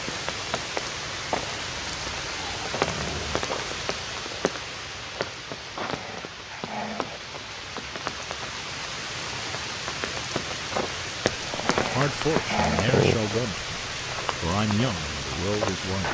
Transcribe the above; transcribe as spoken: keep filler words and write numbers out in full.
Hard force, and ne'er shall wed me, for I'm young and the world is one.